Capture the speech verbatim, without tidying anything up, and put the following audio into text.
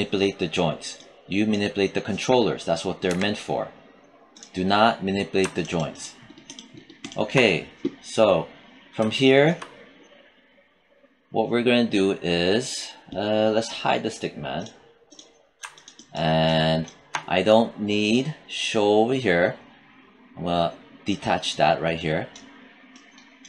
manipulate the joints. You manipulate the controllers. That's what they're meant for. Do not manipulate the joints. Okay, so from here, what we're going to do is, uh, let's hide the stickman. And I don't need show over here. I'm going to detach that right here.